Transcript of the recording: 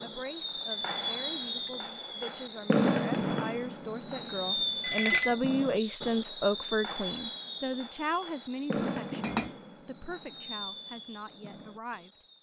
A brace of very beautiful bitches are Mr. F. Dyer's Dorset Girl and Miss W. Easton's Oakford Queen. Though the chow has many perfections, the perfect chow has not yet arrived.